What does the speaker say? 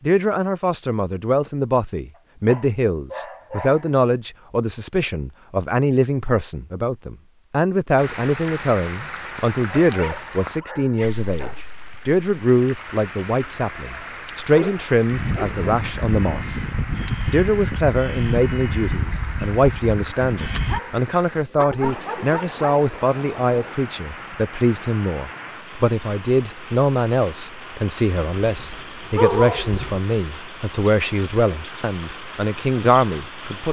Deirdre and her foster mother dwelt in the bothy, mid the hills, without the knowledge or the suspicion of any living person about them, and without anything occurring until Deirdre was 16 years of age. Deirdre grew like the white sapling, straight and trim as the rash on the moss. Deirdre was clever in maidenly duties and wifely understanding, and Connachar thought he never saw with bodily eye a creature that pleased him more. But if I did, no man else can see her unless he get directions from me as to where she is dwelling, and a king's army could put